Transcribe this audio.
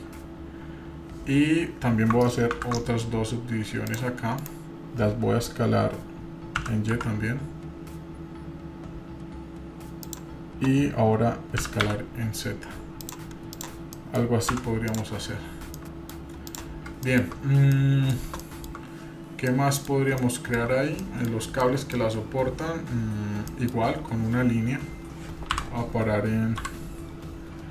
Y también voy a hacer otras 2 subdivisiones acá. Las voy a escalar en Y también. Y ahora escalar en Z. Algo así podríamos hacer. Bien. ¿Qué más podríamos crear ahí? En los cables que la soportan, igual con una línea. Voy a parar en